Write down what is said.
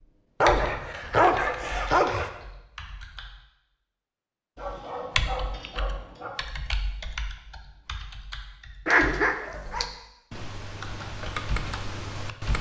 (no speech)